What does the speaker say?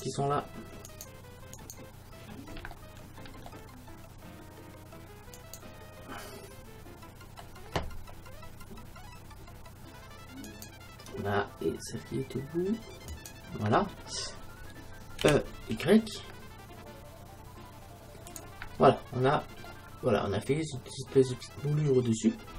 qui sont là. Là, et celle qui est au bout. Voilà. Y. Voilà, on a fait une espèce de petite moulure au-dessus.